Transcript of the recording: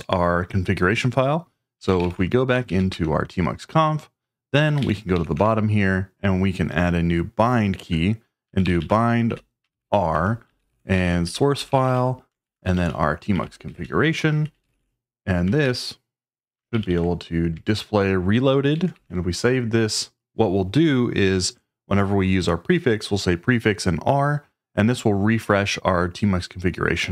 our configuration file. So if we go back into our tmux.conf, then we can go to the bottom here and we can add a new bind key and do bind r and source file and then our tmux configuration. And this should be able to display reloaded. And if we save this, what we'll do is whenever we use our prefix, we'll say prefix and r, and this will refresh our tmux configuration.